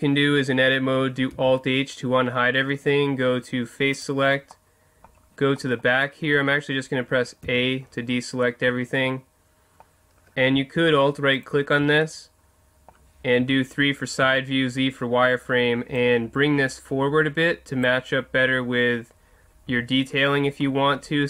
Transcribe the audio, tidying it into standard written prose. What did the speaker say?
can do is in edit mode do Alt-H to unhide everything, go to face select, go to the back here. I'm actually just going to press A to deselect everything, and you could Alt right click on this and do 3 for side view, Z for wireframe, and bring this forward a bit to match up better with your detailing if you want to.